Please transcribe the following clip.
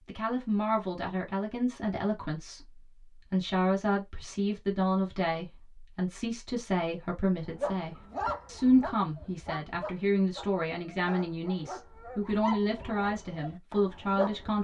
The Caliph marvelled at her elegance and eloquence, and Shahrazad perceived the dawn of day, and ceased to say her permitted say. "Soon come," he said, after hearing the story and examining Eunice, who could only lift her eyes to him, full of childish confidence.